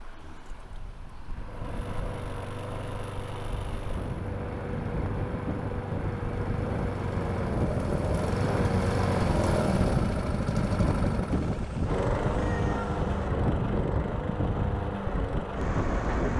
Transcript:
(no speech)